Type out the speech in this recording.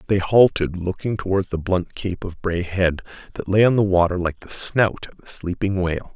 They halted, looking towards the blunt cape of Bray Head that lay on the water like the snout of a sleeping whale.